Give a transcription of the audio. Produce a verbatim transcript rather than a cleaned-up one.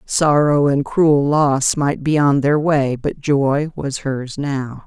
Sorrow and cruel loss might be on their way, but joy was hers now.